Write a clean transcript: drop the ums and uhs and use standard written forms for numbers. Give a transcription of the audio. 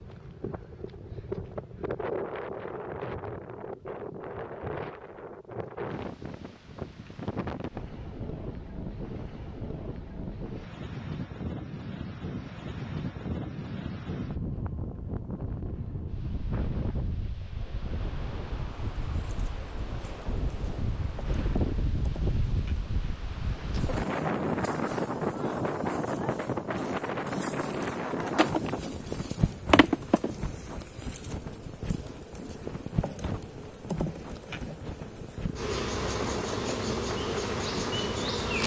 (no speech)